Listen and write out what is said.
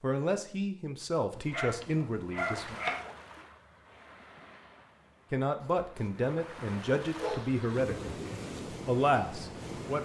For unless he himself teach us inwardly this cannot but condemn it and judge it to be heretical. Alas,